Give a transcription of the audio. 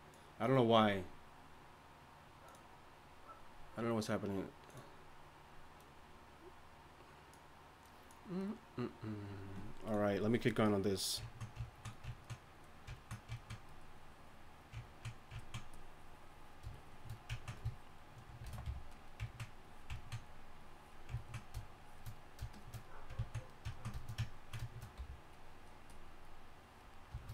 I don't know why. I don't know what's happening. Alright, let me keep going on this.